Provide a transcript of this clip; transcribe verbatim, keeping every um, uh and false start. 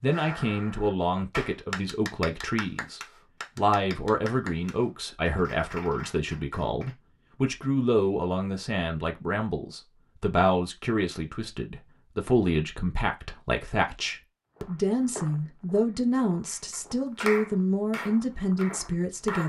Then I came to a long thicket of these oak-like trees, live or evergreen oaks, I heard afterwards they should be called, which grew low along the sand like brambles, the boughs curiously twisted, the foliage compact like thatch. Dancing, though denounced, still drew the more independent spirits together.